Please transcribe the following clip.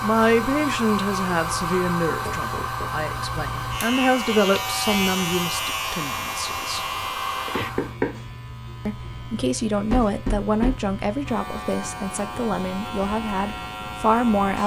My patient has had severe nerve trouble, I explained, and has developed somnambulistic tendencies. In case you don't know it, that when I've drunk every drop of this and sucked the lemon, you'll have had far more